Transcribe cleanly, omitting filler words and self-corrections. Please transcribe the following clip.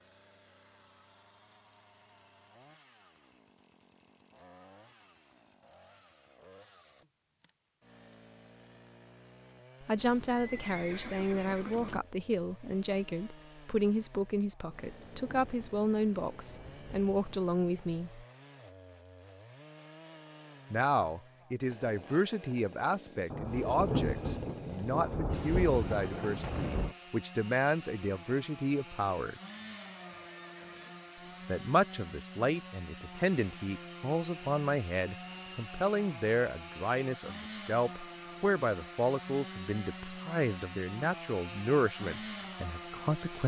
I jumped out of the carriage saying that I would walk up the hill, and Jacob, putting his book in his pocket, took up his well-known box and walked along with me. Now, it is diversity of aspect in the objects, not material diversity, which demands a diversity of power. That much of this light and its attendant heat falls upon my head, compelling there a dryness of the scalp, whereby the follicles have been deprived of their natural nourishment and have consequently